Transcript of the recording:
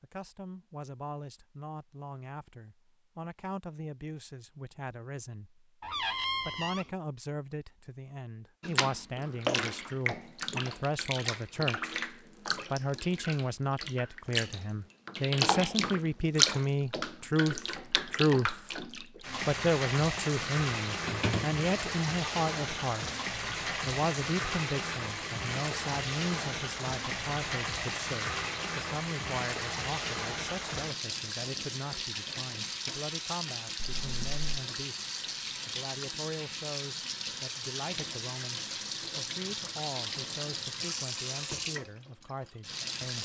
The custom was abolished not long after, on account of the abuses which had arisen, but Monica observed it to the end. She was standing, it is true, on the threshold of the church, but her teaching was not yet clear to him. They incessantly repeated to me, "Truth, truth," but there was no truth in them, and yet in her heart of hearts there was a deep conviction that no sad news of his life at Carthage could shake. The sum required was offered with such delicacy that it could not be declined. The bloody combats between men and beasts, the gladiatorial shows that delighted the Romans, were free to all who chose to frequent the amphitheatre of Carthage.